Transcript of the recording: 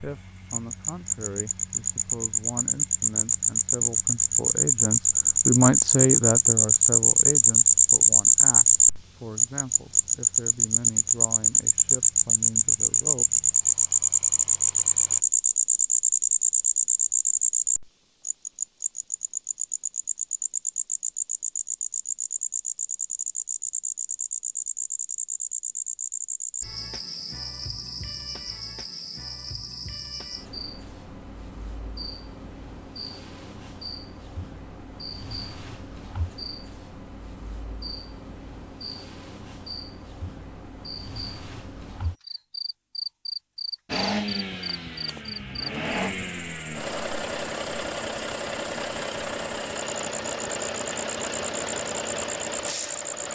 If, on the contrary, we suppose one instrument and several principal agents, we might say that there are several agents but one act. For example, if there be many drawing a ship by means of a rope,